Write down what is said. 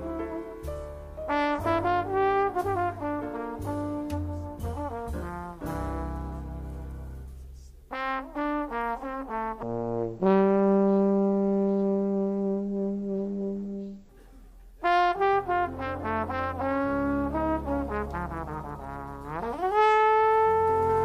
(no speech)